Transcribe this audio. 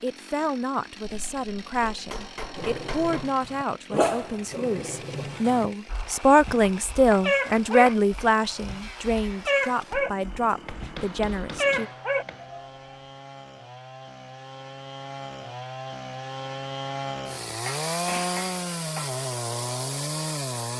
It fell not with a sudden crashing, it poured not out when it opens loose, no, sparkling still and redly flashing, drained drop by drop the generous juice.